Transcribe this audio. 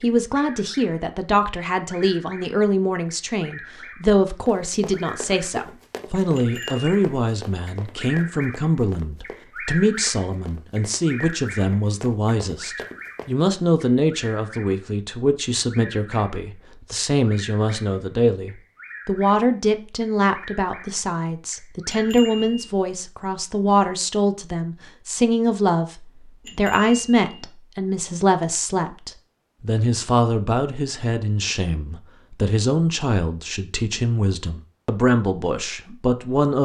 He was glad to hear that the doctor had to leave on the early morning's train, though of course he did not say so. Finally, a very wise man came from Cumberland to meet Solomon and see which of them was the wisest. You must know the nature of the weekly to which you submit your copy, the same as you must know the daily. The water dipped and lapped about the sides. The tender woman's voice across the water stole to them, singing of love. Their eyes met, and Mrs. Levis slept. Then his father bowed his head in shame, that his own child should teach him wisdom. A bramble bush, but one